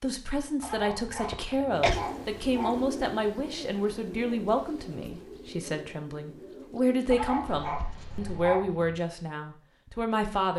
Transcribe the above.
Those presents that I took such care of, that came almost at my wish and were so dearly welcome to me, she said, trembling. Where did they come from? To where we were just now, to where my father